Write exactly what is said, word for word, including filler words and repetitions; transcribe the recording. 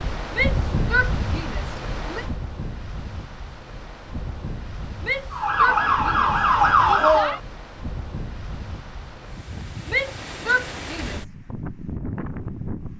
Mister Penis. Mi Mister Penis. Mister Penis.